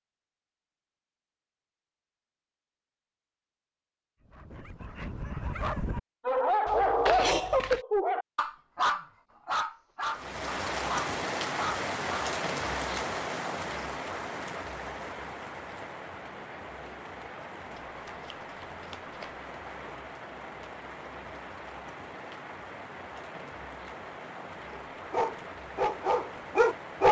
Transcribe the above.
(no speech)